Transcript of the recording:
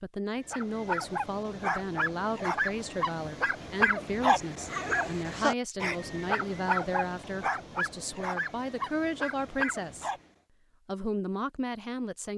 But the knights and nobles who followed her banner loudly praised her valor and her fearlessness, and their highest and most knightly vow thereafter was to swear by the courage of our princess, of whom the mock-mad Hamlet sang